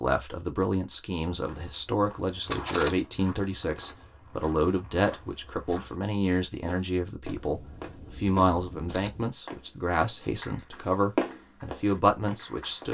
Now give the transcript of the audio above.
left of the brilliant schemes of the historic legislature of 1836, but a load of debt which crippled for many years the energy of the people, a few miles of embankments which the grass hastened to cover, and a few abutments which stood